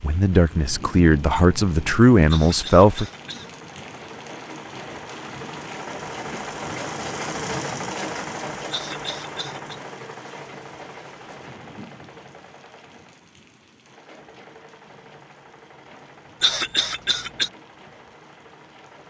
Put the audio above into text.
When the darkness cleared, the hearts of the true animals fell for